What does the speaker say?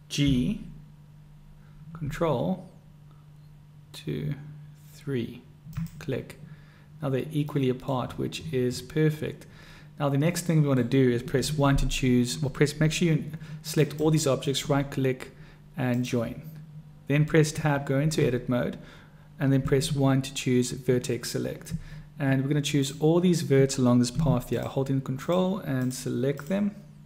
G, Control, 2, 3, click. Now they're equally apart, which is perfect. Now the next thing we want to do is press 1 to choose, well, make sure you select all these objects, right click and join. Then press tab, go into edit mode, and then press 1 to choose vertex select. And we're going to choose all these verts along this path here, holding Control and select them.